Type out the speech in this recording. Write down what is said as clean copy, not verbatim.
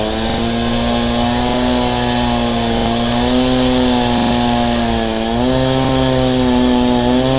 (no speech)